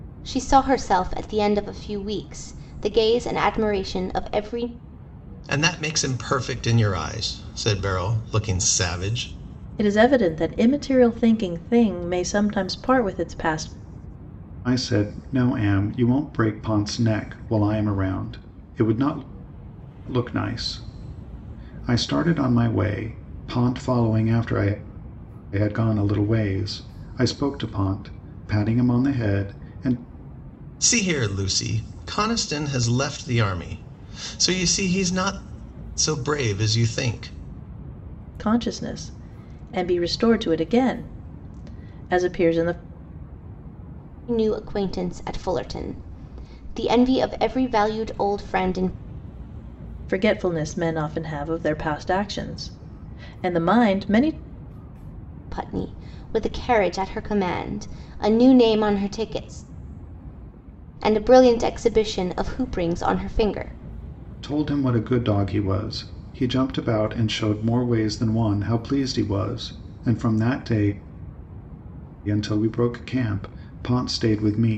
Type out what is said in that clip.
She saw herself at the end of a few weeks, the gaze and admiration of every... "And that makes him perfect in your eyes," said Beryl, looking savage. It is evident that immaterial thinking thing may sometimes part with its past. I said, "No, Am, you won't break Ponce's neck while I am around. It would not look nice." I started on my way, Ponce following after I had gone a little ways. I spoke to Ponce, patting him on the head, and... "See here, Lucy, Coniston has left the army. So you see he's not so brave as you think." Consciousness, and be restored to it again, as appears in the new acquaintance at Fullerton. The envy of every valued old friend in forgetfulness men often have of their past actions, and the mind many Putney, with a carriage at her command, a new name on her tickets, and a brilliant exhibition of hoop rings on her finger. Told him what a good dog he was. He jumped about and showed more ways than one how pleased he was, and from that day until we broke camp, Ponce stayed with me.